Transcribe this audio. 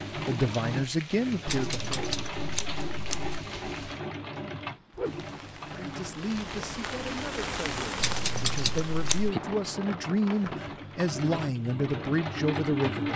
The diviners again appear before you. Grant us leave to seek out another treasure, which has been revealed to us in a dream, as lying under the bridge over the river.